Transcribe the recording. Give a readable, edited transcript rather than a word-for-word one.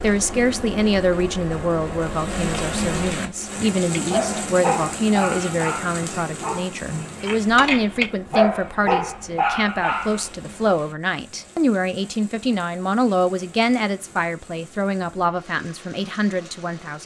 There is scarcely any other region in the world where volcanoes are so numerous, even in the East, where the volcano is a very common product of nature. It was not an infrequent thing for parties to camp out close to the flow overnight. In January 1859, Mauna Loa was again at its fire play, throwing up lava fountains from 800 to 1,000